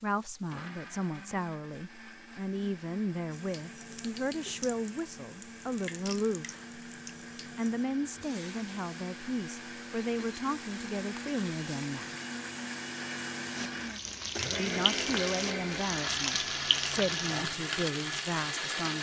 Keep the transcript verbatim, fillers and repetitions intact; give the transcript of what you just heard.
Ralph smiled, but somewhat sourly, and even therewith he heard a shrill whistle a little aloof. And the men stayed and held their peace, for they were talking together freely again now. "Did not feel any embarrassment," said he to Billy's vast astonishment.